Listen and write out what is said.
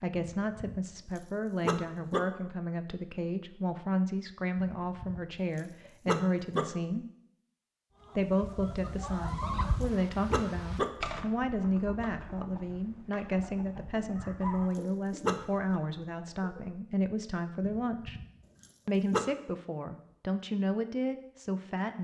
"I guess not," said Mrs. Pepper, laying down her work and coming up to the cage, while Phronsie, scrambling off from her chair, and hurried to the scene. They both looked at the sign. What are they talking about? And why doesn't he go back? Thought Levine, not guessing that the peasants had been mowing no less than 4 hours without stopping, and it was time for their lunch. Made him sick before. Don't you know it did? So fat and